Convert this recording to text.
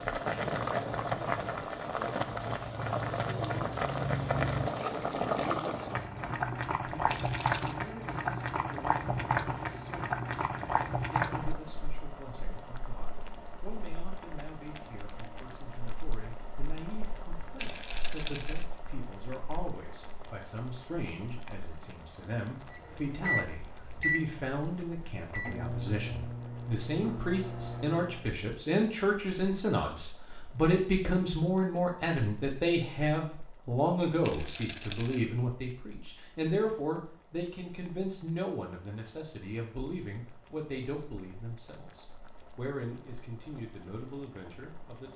Some strange, as it seems to them, fatality, to be found in the camp of the opposition. The same priests and archbishops and churches and synods, but it becomes more and more evident that they have long ago ceased to believe in what they preach, and therefore they can convince no one of the necessity of believing what they don't believe themselves, wherein is continued the notable adventure of the